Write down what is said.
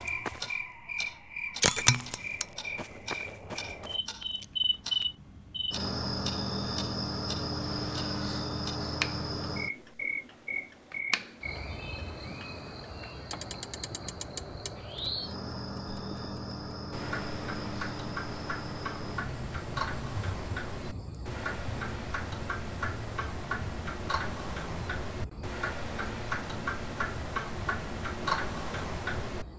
(no speech)